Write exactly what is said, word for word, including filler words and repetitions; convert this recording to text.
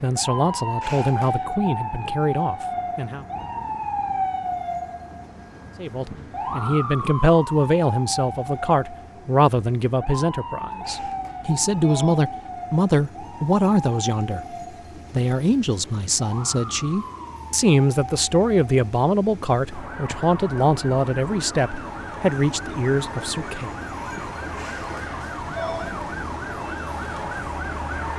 Then Sir Lancelot told him how the queen had been carried off, and how disabled, and he had been compelled to avail himself of the cart rather than give up his enterprise. He said to his mother, "Mother, what are those yonder?" "They are angels, my son," said she. It seems that the story of the abominable cart, which haunted Lancelot at every step, had reached the ears of Sir Kay.